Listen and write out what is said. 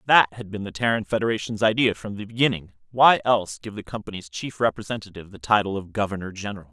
That had been the Terran Federation's idea from the beginning. Why else give the company's chief representative the title of Governor General?